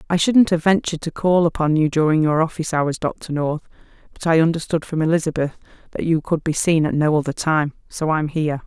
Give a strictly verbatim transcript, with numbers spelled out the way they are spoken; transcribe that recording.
I shouldn't have ventured to call upon you during your office hours, Doctor North, but I understood from Elizabeth that you could be seen at no other time, so I'm here.